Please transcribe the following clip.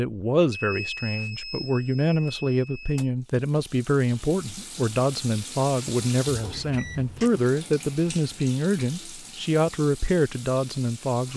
It was very strange, but were unanimously of opinion that it must be very important, or Dodson and Fogg would never have sent, and further, that the business being urgent, she ought to repair to Dodson and Fogg's